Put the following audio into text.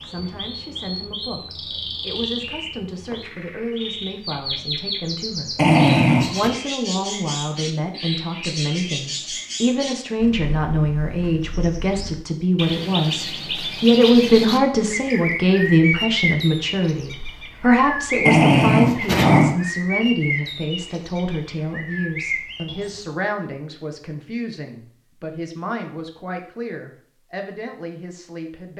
Sometimes she sent him a book. It was his custom to search for the earliest Mayflowers and take them to her. Once in a long while they met and talked of many things. Even a stranger not knowing her age would have guessed it to be what it was. Yet it would have been hard to say what gave the impression of maturity. Perhaps it was the fine patience and serenity in her face that told her tale of years. His surroundings was confusing, but his mind was quite clear. Evidently his sleep had been